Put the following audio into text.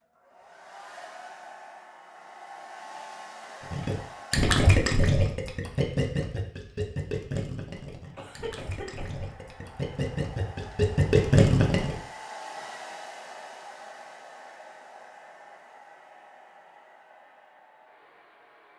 (no speech)